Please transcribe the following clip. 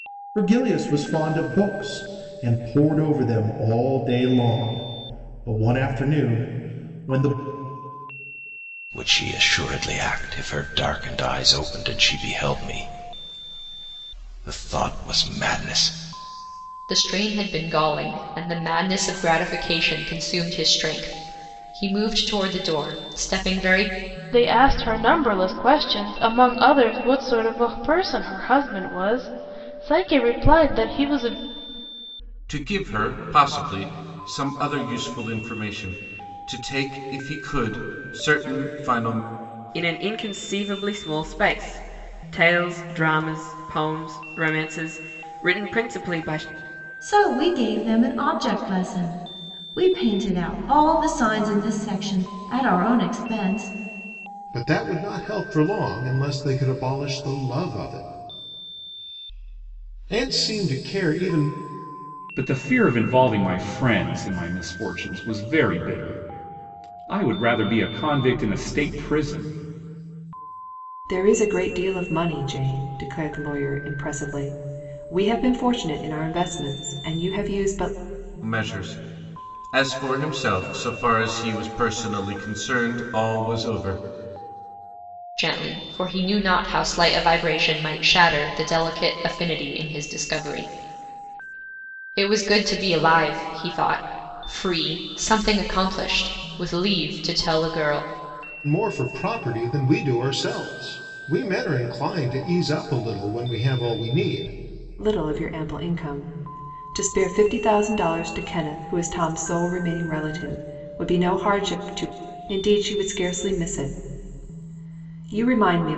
Virgilius was fond of books and pored over them all day long. But one afternoon, when would she assuredly act if her darkened eyes opened and she beheld me? The thought was madness. The strain had been galling, and the madness of gratification consumed his strength. He moved toward the door, stepping very... They asked her numberless questions, among others what sort of a person her husband was. Psyche replied that he was to give her, possibly, some other useful information, to take, if he could, certain final... In an inconceivably small space. Tales, dramas, poems, romances, written principally by... So we gave them an object lesson. We painted out all the signs in this section at our own expense. But that would not help for long unless they could abolish the love of it. Ants seemed to care even... But the fear of involving my friends in my misfortunes was very bitter. I would rather be a convict in a state prison. There is a great deal of money, Jane, declared the lawyer impressively. We have been fortunate in our investments, and you have used but... measures. As for himself, so far as he was personally concerned, all was over. Gently, for he knew not how slight a vibration might shatter the delicate affinity in his discovery. It was good to be alive, he thought. Free, something accomplished, with leave to tell a girl. More for property than we do ourselves. We men are inclined to ease up a little when we have all we need. Little of your ample income. To spare $50,000 to Kenneth, who is Tom's sole remaining relative, would be no hardship to... Indeed, she would scarcely miss it. You remind me